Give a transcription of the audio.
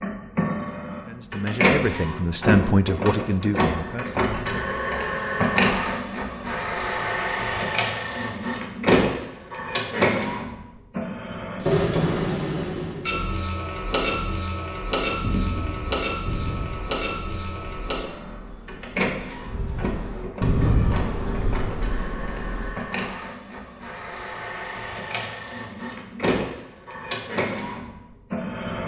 Tends to measure everything from the standpoint of what it can do for a person.